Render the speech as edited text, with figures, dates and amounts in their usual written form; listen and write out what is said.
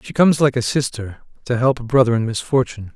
She comes like a sister to help a brother in misfortune.